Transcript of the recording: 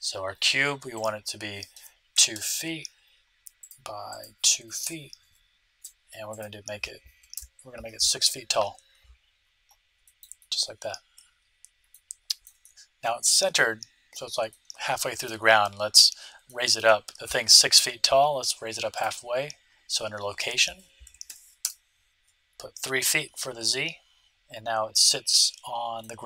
So our cube, we want it to be 2 feet by 2 feet, and we're going to make it 6 feet tall, just like that. Now it's centered, so it's like halfway through the ground. Let's raise it up. The thing's 6 feet tall. Let's raise it up halfway. So under location, put 3 feet for the Z, and now it sits on the ground.